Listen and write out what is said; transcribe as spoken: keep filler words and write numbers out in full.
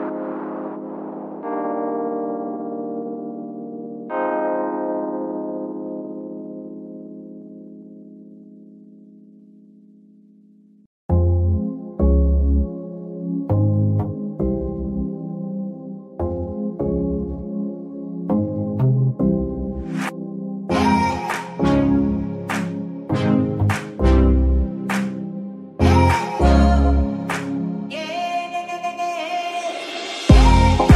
(no speech)